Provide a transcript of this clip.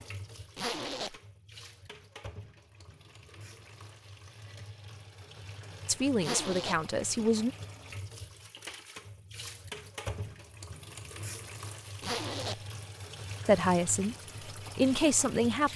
Feelings for the Countess. He was said Hyacinth, in case something happened.